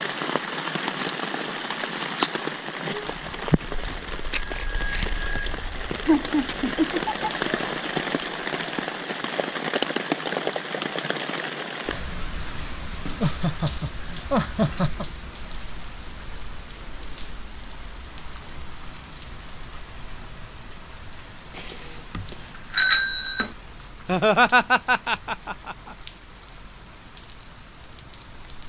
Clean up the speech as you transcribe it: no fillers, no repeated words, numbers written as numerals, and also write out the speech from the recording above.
(no speech)